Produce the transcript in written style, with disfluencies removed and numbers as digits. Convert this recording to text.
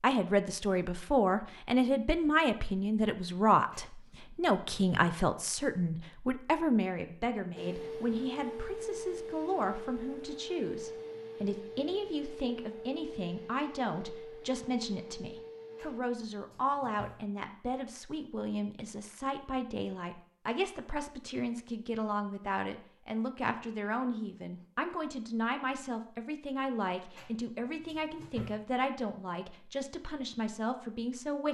I had read the story before, and it had been my opinion that it was rot. No king, I felt certain, would ever marry a beggar maid when he had princesses galore from whom to choose. And if any of you think of anything I don't, just mention it to me. Her roses are all out, and that bed of Sweet William is a sight by daylight. I guess the Presbyterians could get along without it and look after their own heathen. I'm going to deny myself everything I like and do everything I can think of that I don't like, just to punish myself for being so wicked.